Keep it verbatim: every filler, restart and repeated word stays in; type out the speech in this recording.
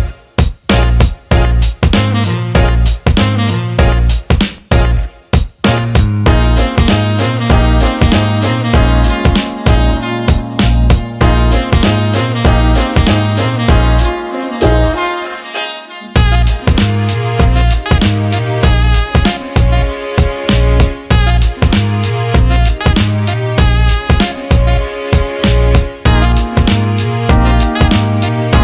(no speech)